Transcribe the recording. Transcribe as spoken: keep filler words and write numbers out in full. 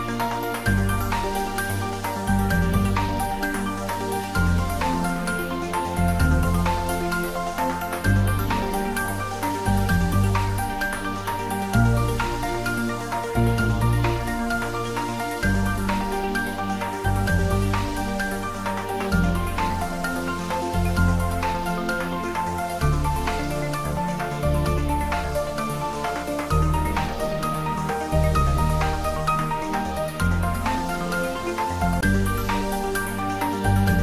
(no speech)